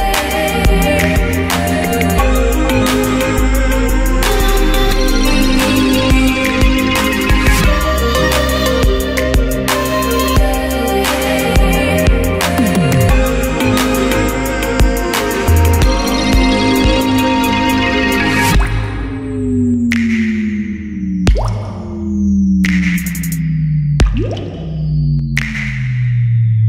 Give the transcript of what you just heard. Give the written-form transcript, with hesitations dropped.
(no speech)